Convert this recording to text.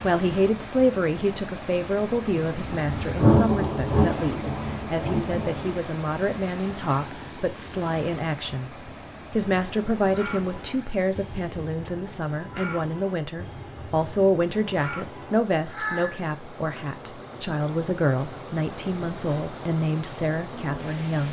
While he hated slavery, he took a favorable view of his master in some respects at least, as he said that he was a moderate man in talk, but sly in action. His master provided him with 2 pairs of pantaloons in the summer and 1 in the winter, also a winter jacket, no vest, no cap or hat. The child was a girl, 19 months old, and named Sarah Catherine Young.